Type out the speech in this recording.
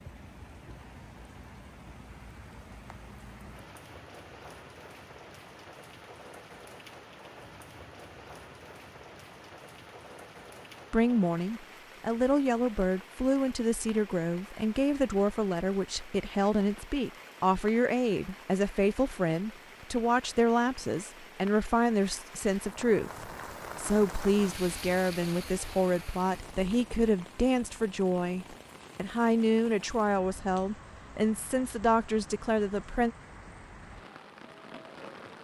Spring morning, a little yellow bird flew into the cedar grove and gave the dwarf a letter which it held in its beak. Offer your aid, as a faithful friend, to watch their lapses and refine their sense of truth. So pleased was Garabin with this horrid plot that he could have danced for joy. At high noon a trial was held, and since the doctors declared that the prince